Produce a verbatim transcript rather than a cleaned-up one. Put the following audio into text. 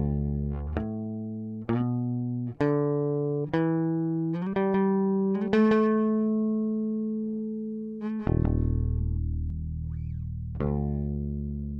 (no speech)